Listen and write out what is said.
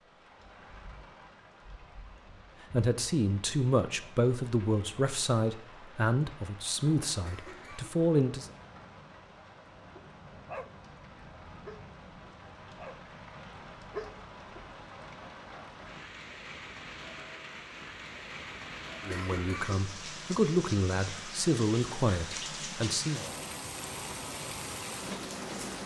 and had seen too much both of the world's rough side and of its smooth side to fall into when you come, a good-looking lad, civil and quiet, and see